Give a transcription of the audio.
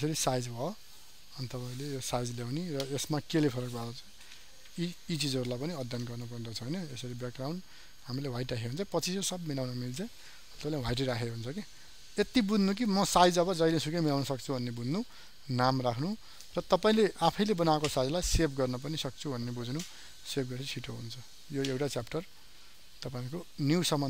यसरी साइज भयो अनि तपाईले यो साइज ल्याउने र यसमा केले फरक पार्छ यी चीजहरुलाई पनि अध्ययन गर्नुपर्छ हैन यसरी ब्याकग्राउन्ड हामीले व्हाइट राखे हुन्छ पछि यो सब मिलाउन मिल्छ त्यसले व्हाइट राखे हुन्छ के यति बुझ्नु कि म साइज अब जहिले सुकै मिलाउन सक्छु भन्ने बुझ्नु नाम राख्नु र तपाईले आफैले बनाएको साइजलाई सेभ गर्न पनि सक्छु भन्ने बुझ्नु सेभ गरे छिटो हुन्छ यो एउटा च्याप्टर तपाईको न्यू सम्म